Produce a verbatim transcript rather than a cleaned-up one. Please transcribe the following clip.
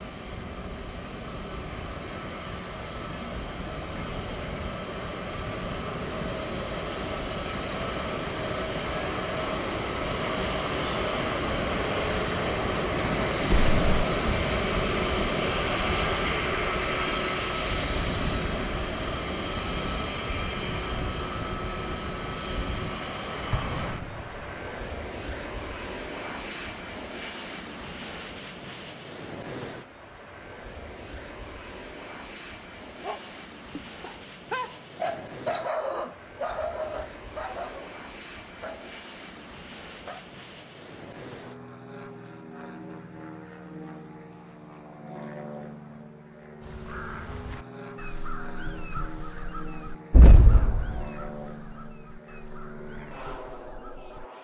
(no speech)